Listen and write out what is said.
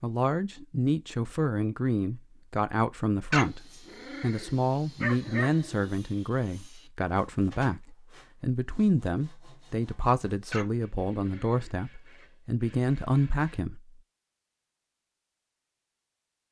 A large, neat chauffeur in green got out from the front, and a small, neat manservant in grey got out from the back, and between them they deposited Sir Leopold on the doorstep and began to unpack him.